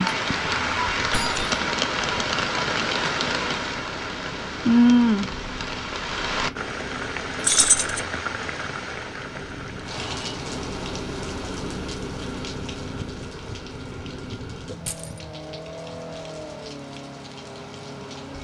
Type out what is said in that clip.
(no speech)